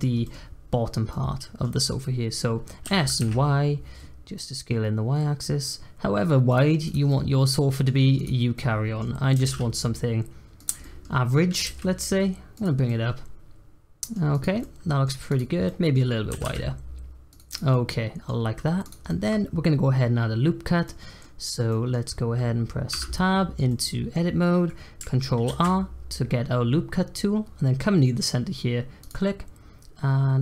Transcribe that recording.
the bottom part of the sofa here. So S and Y, just to scale in the Y-axis. However wide you want your sofa to be, you carry on. I just want something average, let's say. I'm gonna bring it up. Okay, that looks pretty good. Maybe a little bit wider. Okay, I like that. And then we're gonna go ahead and add a loop cut. So let's go ahead and press Tab into edit mode, Control R to get our loop cut tool, and then come near the center here, click, and